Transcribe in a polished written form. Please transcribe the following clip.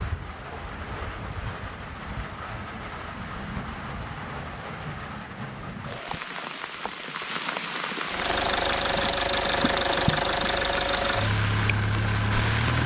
(no speech)